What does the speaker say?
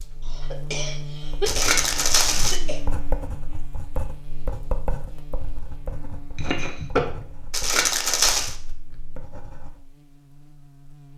(no speech)